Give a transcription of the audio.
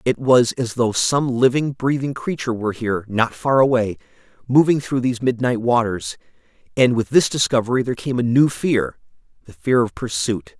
It was as though some living, breathing creature were here, not far away, moving through these midnight waters. And with this discovery there came a new fear, the fear of pursuit.